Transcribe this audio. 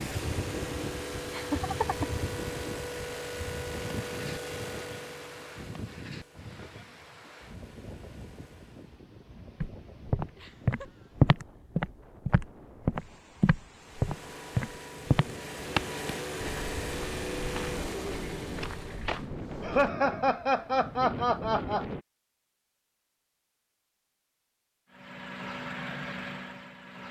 (no speech)